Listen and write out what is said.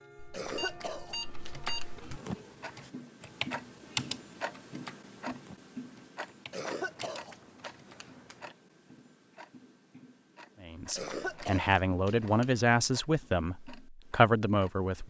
And having loaded one of his asses with them, covered them over with